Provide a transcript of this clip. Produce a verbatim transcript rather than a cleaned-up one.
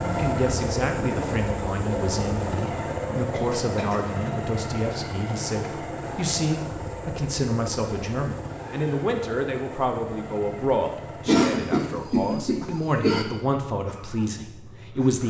can guess exactly the frame of mind I was in when, in the course of an argument with Dostoevsky, he said, "You see, I consider myself a German." "And in the winter they will probably go abroad," she added after a pause. Every morning with the one thought of pleasing. It was the